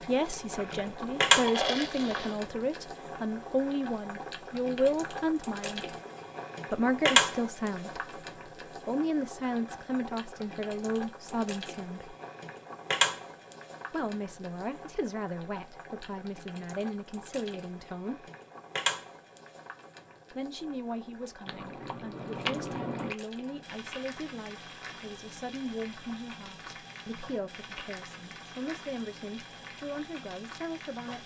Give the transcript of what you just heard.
"Yes," he said gently, "there is one thing that can alter it, and only one, your will and mine." But Margaret was still silent. Only in the silence Clement Austin heard a low, sobbing sound. "Well, Miss Laura, it is rather wet," replied Mrs. Madden in a conciliating tone. Then she knew why he was coming, and for the first time in her lonely, isolated life, there was a sudden warmth in her heart. The appeal for comparison. So Miss Lamberton drew on her gloves, settled her bonnet,